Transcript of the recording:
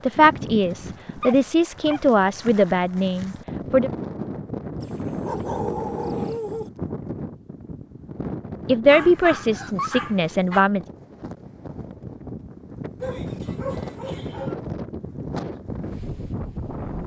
The fact is, the disease came to us with a bad name. If there be persistent sickness and vomiting,